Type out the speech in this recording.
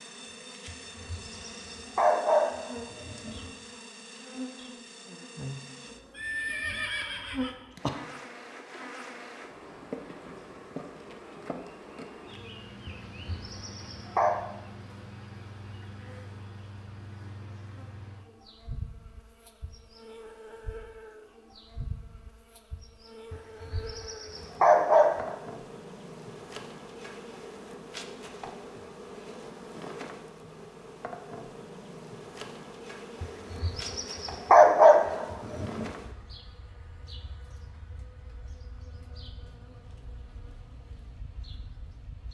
(no speech)